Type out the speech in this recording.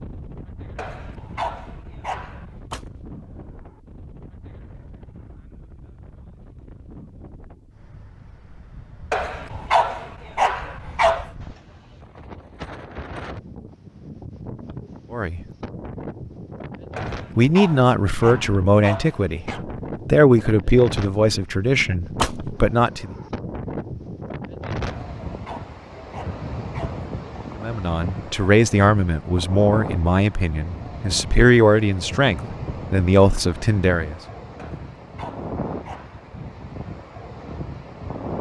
We need not refer to remote antiquity. There we could appeal to the voice of tradition, but not to Memnon. To raise the armament was more, in my opinion, his superiority in strength than the oaths of Tyndareus.